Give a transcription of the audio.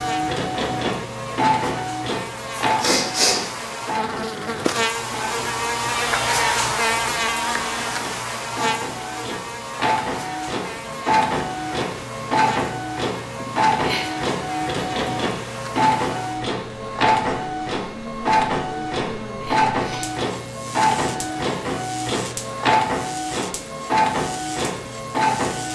(no speech)